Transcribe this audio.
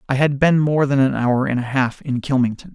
I had been more than an hour and a half in Kilmington.